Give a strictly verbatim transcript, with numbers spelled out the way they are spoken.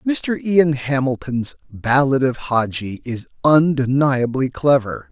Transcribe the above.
Mister Ian Hamilton's Ballad of Hadji is undeniably clever.